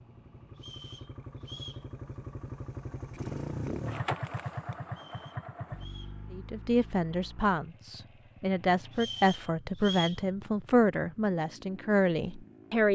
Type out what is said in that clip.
Eight of the offenders pounce in a desperate effort to prevent him from further molesting Curly. Harry